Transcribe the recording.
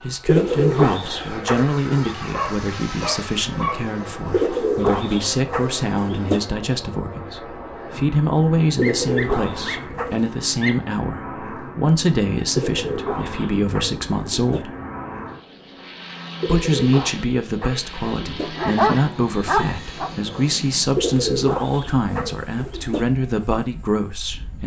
His coat and hoofs will generally indicate whether he be sufficiently cared for, whether he be sick or sound in his digestive organs. Feed him always in the same place, and at the same hour. Once a day is sufficient if he be over 6 months old. Butcher's meat should be of the best quality, and not over-fat, as greasy substances of all kinds are apt to render the body gross,